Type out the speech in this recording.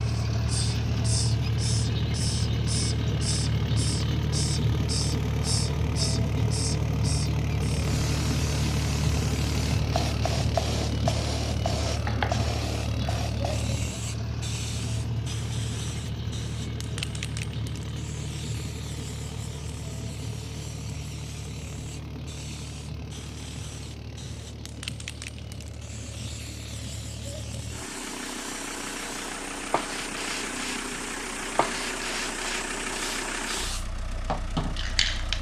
(no speech)